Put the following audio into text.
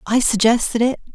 I suggested it.